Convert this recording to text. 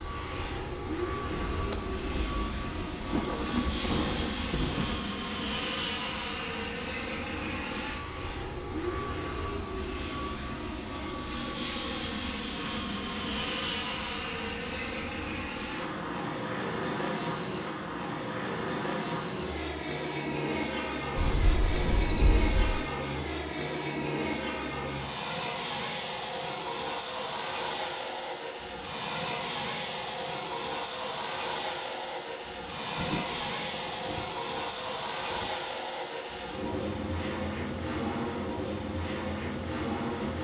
(no speech)